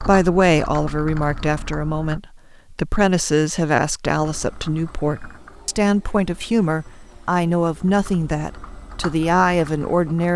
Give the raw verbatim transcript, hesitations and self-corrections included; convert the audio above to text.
"By the way," Oliver remarked after a moment, "the Prentices have asked Alice up to Newport. Standpoint of humor, I know of nothing that, to the eye of an ordinary